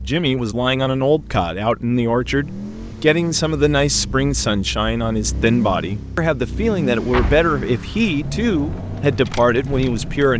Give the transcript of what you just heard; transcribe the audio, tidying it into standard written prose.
Jimmy was lying on an old cot out in the orchard, getting some of the nice spring sunshine on his thin body. I had the feeling that it were better if he, too, had departed when he was pure and